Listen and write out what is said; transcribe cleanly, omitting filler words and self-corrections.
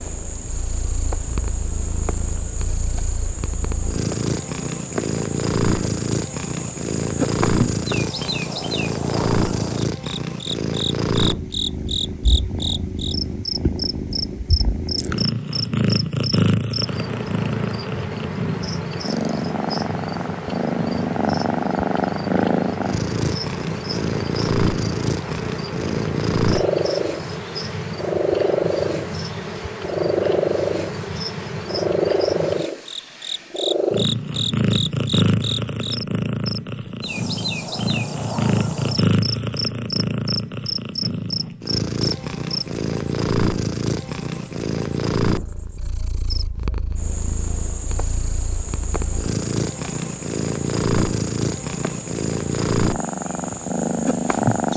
(no speech)